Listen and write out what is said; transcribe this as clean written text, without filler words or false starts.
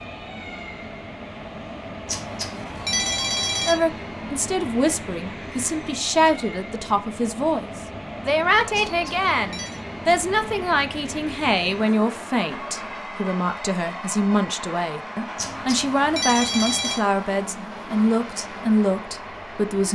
However, instead of whispering, he simply shouted at the top of his voice. "They're at it again! There's nothing like eating hay when you're faint," he remarked to her as he munched away. And she ran about amongst the flower beds and looked, but there was